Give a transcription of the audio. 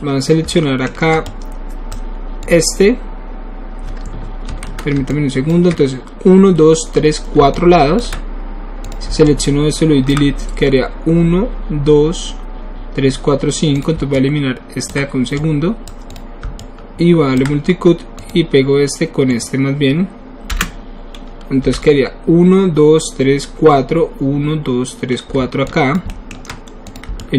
Voy a seleccionar acá permítame un segundo, entonces 1, 2, 3, 4 lados. Si selecciono esto, le doy delete, quedaría 1, 2, 3, 4, 5, entonces voy a eliminar de acá un segundo y voy a darle multicut y pego con más bien, entonces quedaría 1, 2, 3, 4, 1, 2, 3, 4 acá.